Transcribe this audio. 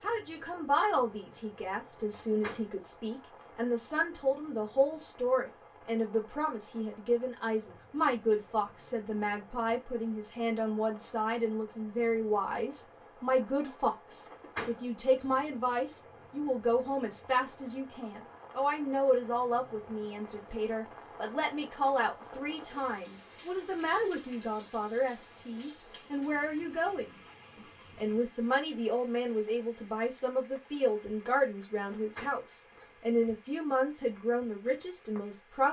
"How did you come by all these?" he gasped as soon as he could speak, and the son told him the whole story, and of the promise he had given Isaac. "My good Fox," said the Magpie, putting his hand on one side and looking very wise, "my good Fox, if you take my advice, you will go home as fast as you can." "Oh, I know it is all up with me," answered Peter, "but let me call out 3 times." "What is the matter with you, godfather?" asked he, "and where are you going?" And with the money the old man was able to buy some of the fields and gardens round his house, and in a few months had grown the richest and most prosperous